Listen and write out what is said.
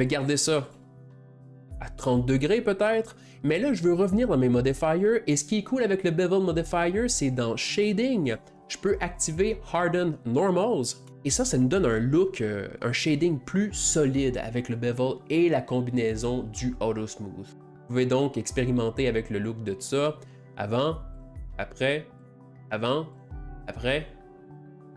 Je vais garder ça à 30 degrés peut-être, mais là je veux revenir dans mes modifiers, et ce qui est cool avec le Bevel Modifier, c'est dans Shading, je peux activer Harden Normals, et ça nous donne un look, un shading plus solide avec le Bevel et la combinaison du Auto Smooth. Vous pouvez donc expérimenter avec le look de ça, avant, après,